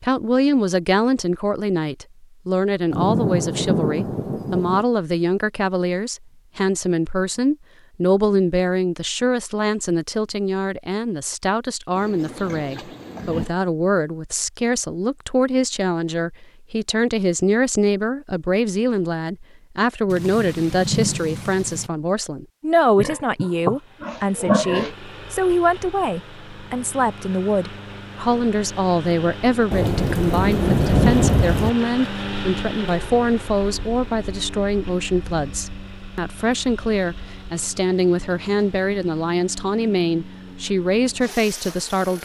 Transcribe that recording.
Count William was a gallant and courtly knight, learned in all the ways of chivalry, the model of the younger cavaliers, handsome in person, noble in bearing, the surest lance in the tilting yard, and the stoutest arm in the foray. But without a word, with scarce a look toward his challenger, he turned to his nearest neighbor, a brave Zealand lad, afterward noted in Dutch history, Francis von Borselen. "No, it is not you," answered she. So he went away, and slept in the wood. Hollanders all, they were ever ready to combine for the defense of their homeland when threatened by foreign foes or by the destroying ocean floods. Out fresh and clear, as standing with her hand buried in the lion's tawny mane, she raised her face to the startled